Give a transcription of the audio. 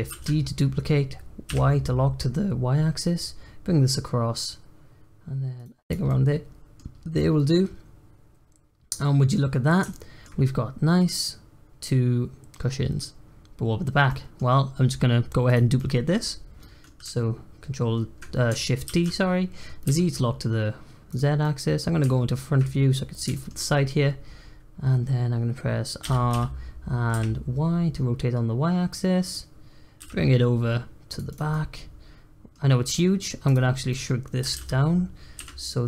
Shift D to duplicate, Y to lock to the Y axis, bring this across, and then I think around there will do. And would you look at that, we've got nice 2 cushions. But what about the back? Well, I'm just gonna go ahead and duplicate this. So Control Shift D, sorry, Z to lock to the Z axis. I'm gonna go into front view so I can see it from the side here, and then I'm gonna press R and Y to rotate on the Y axis. Bring it over to the back. I know it's huge. I'm gonna actually shrink this down so